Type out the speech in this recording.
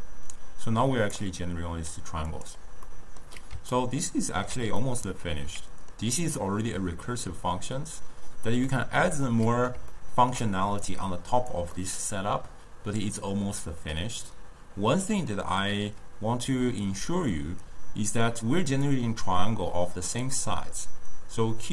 So now we're actually generalized triangles. So this is actually almost finished. This is already a recursive functions that you can add some more functionality on the top of this setup, but it's almost finished. One thing that I want to ensure you is that we're generating triangle of the same size. So